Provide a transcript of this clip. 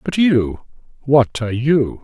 But you, what are you?